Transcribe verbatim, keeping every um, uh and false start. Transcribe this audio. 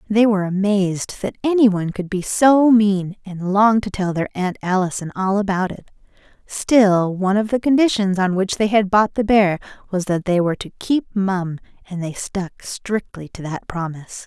They were amazed that anyone could be so mean and longed to tell their Aunt Allison all about it. Still, one of the conditions on which they had bought the bear was that they were to keep mum, and they stuck strictly to that promise.